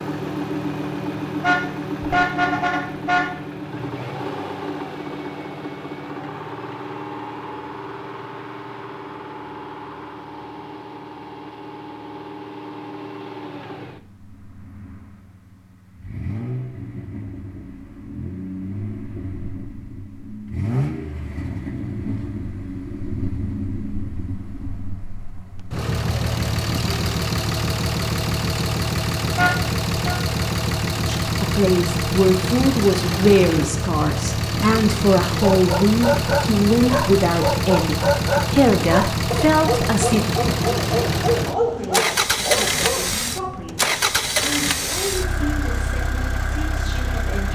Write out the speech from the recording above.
Where food was very scarce, and for a whole week he lived without any. Helga felt as if